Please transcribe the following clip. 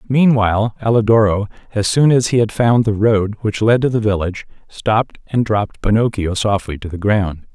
Meanwhile, Alidoro, as soon as he had found the road which led to the village, stopped and dropped Pinocchio softly to the ground.